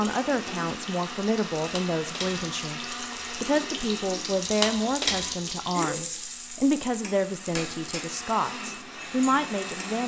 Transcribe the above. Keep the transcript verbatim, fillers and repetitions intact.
on other accounts more formidable than those of Lincolnshire, because the people were there more accustomed to arms, and because of their vicinity to the Scots, who might make advantage